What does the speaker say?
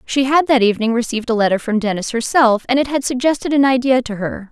She had that evening received a letter from Dennis herself, and it had suggested an idea to her.